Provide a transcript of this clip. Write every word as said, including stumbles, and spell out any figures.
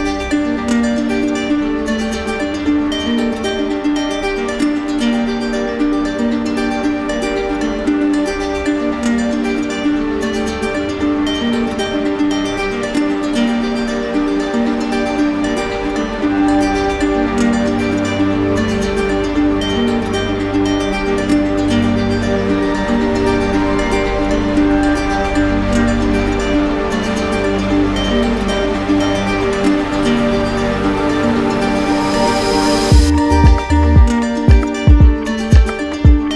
(no speech)